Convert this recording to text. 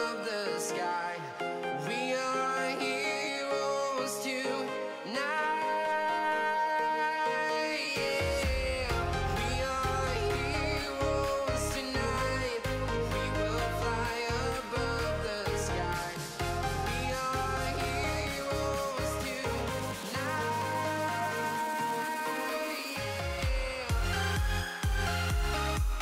the sky. We are heroes tonight.